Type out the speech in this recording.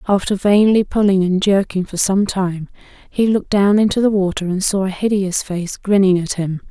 After vainly pulling and jerking for some time, he looked down into the water and saw a hideous face grinning at him.